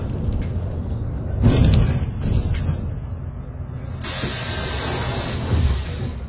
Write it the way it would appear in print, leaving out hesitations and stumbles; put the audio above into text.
(no speech)